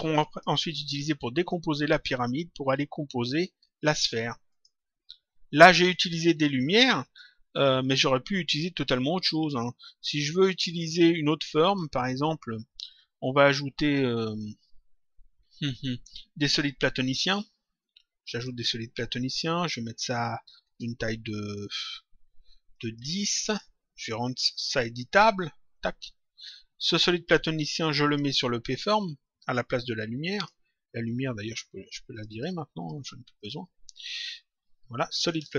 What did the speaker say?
qu'on va ensuite utiliser pour décomposer la pyramide pour aller composer la sphère. Là, j'ai utilisé des lumières, mais j'aurais pu utiliser totalement autre chose, hein. Si je veux utiliser une autre forme, par exemple, on va ajouter des solides platoniciens. J'ajoute des solides platoniciens, je vais mettre ça à une taille de 10. Je vais rendre ça éditable. Tac. Ce solide platonicien, je le mets sur le P-form, à la place de la lumière. La lumière, d'ailleurs, je peux la virer maintenant, je n'ai plus besoin. Voilà, solide